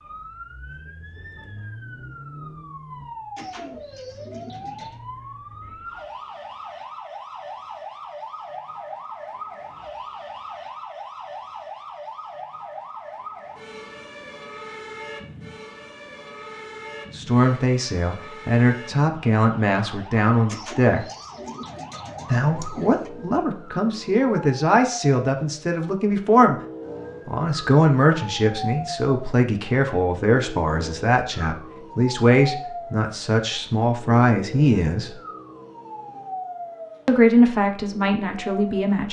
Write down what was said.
Storm Faysail and her top gallant masts were down on the deck. Now, what lubber comes here with his eyes sealed up instead of looking before him? Honest going merchant ships ain't so plaguey careful with their spars as that chap. Leastways, not such small fry as he is. So great an effect as might naturally be imagined.